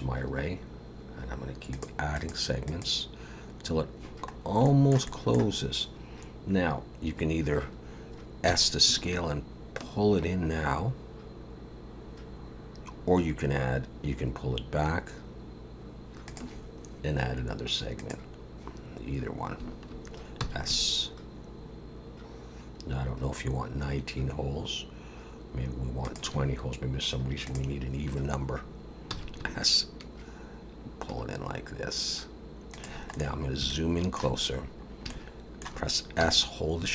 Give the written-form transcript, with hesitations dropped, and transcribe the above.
my array, and I'm going to keep adding segments till it almost closes. Now you can either S to scale and pull it in now, or you can pull it back and add another segment. Either one. S. Now I don't know if you want 19 holes. Maybe we want 20 holes. Maybe for some reason we need an even number. S. Pull it in like this. Now I'm going to zoom in closer. Press S, hold the